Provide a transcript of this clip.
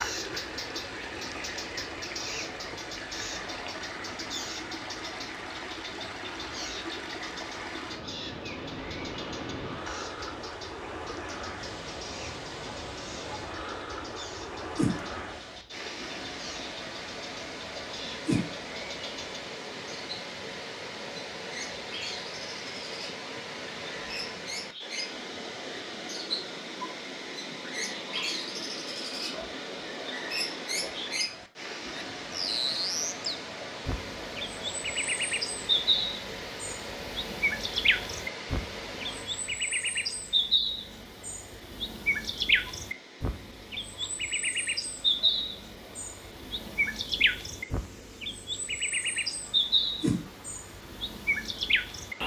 (no speech)